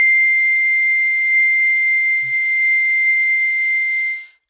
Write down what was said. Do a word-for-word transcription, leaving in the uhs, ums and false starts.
(no speech)